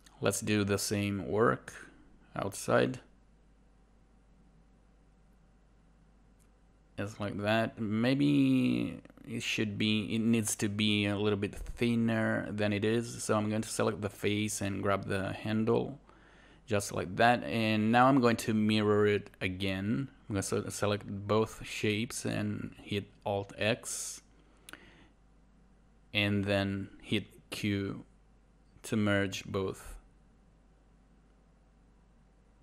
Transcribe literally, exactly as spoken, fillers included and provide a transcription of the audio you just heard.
Let's do the same work outside. It's like that. Maybe it should be, it needs to be a little bit thinner than it is. So I'm going to select the face and grab the handle, just like that. And now I'm going to mirror it again. I'm going to select both shapes and hit Alt X. And then hit Q to merge both.